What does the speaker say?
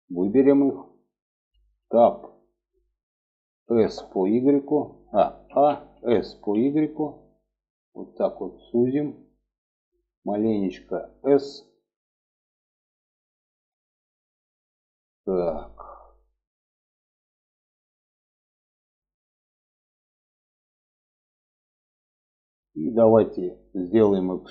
Выберем их. Так. S по Y. S по Y. Вот так вот сузим. Маленечко S. Так. И давайте сделаем